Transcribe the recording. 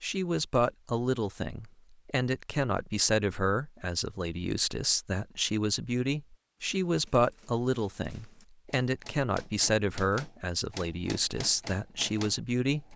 She was but a little thing, and it cannot be said of her, as of Lady Eustace, that she was a beauty. She was but a little thing, and it cannot be said of her, as of Lady Eustace, that she was a beauty.